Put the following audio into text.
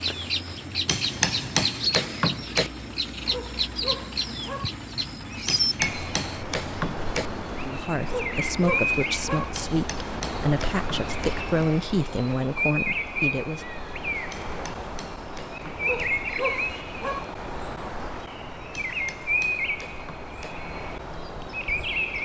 On the hearth, the smoke of which smelt sweet, and a patch of thick-growing heath in one corner. Edith was